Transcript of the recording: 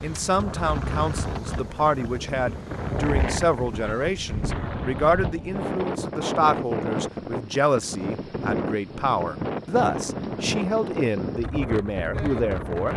In some town councils, the party which had, during several generations, regarded the influence of the stockholders with jealousy had great power. Thus, she held in the eager mayor, who therefore,